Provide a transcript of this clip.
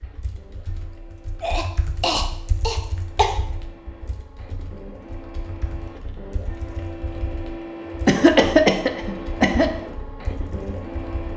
(no speech)